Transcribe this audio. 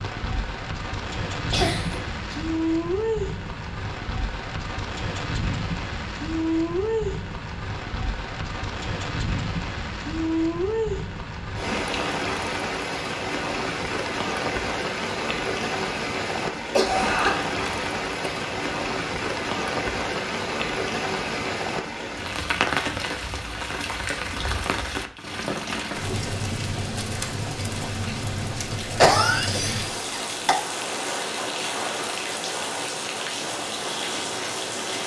(no speech)